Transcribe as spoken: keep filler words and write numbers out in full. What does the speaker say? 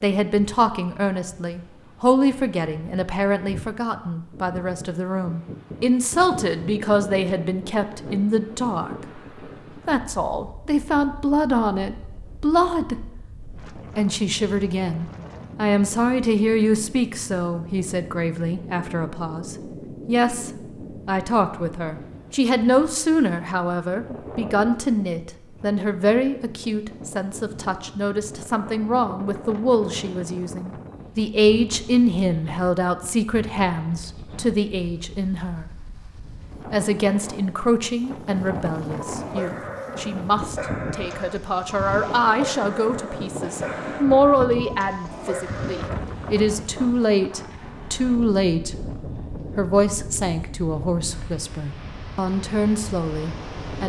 They had been talking earnestly, wholly forgetting and apparently forgotten by the rest of the room. Insulted because they had been kept in the dark. That's all. They found blood on it. Blood! And she shivered again. I am sorry to hear you speak so, he said gravely, after a pause. Yes, I talked with her. She had no sooner, however, begun to knit than her very acute sense of touch noticed something wrong with the wool she was using. The age in him held out secret hands to the age in her. As against encroaching and rebellious youth, she must take her departure, or I shall go to pieces, morally and physically. It is too late, too late. Her voice sank to a hoarse whisper. Dawn turned slowly,